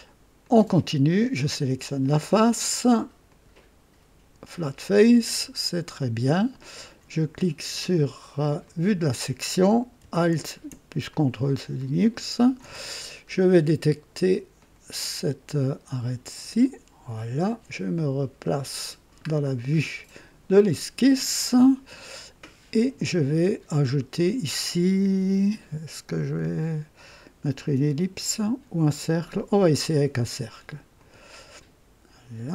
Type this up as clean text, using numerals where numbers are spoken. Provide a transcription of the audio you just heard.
On continue, je sélectionne la face, Flat Face, c'est très bien. Je clique sur Vue de la section, Alt plus CTRL c'est Linux. Je vais détecter cette arête-ci. Voilà, je me replace dans la vue de l'esquisse et je vais ajouter ici, est-ce que je vais mettre une ellipse ou un cercle? On va essayer avec un cercle. Voilà.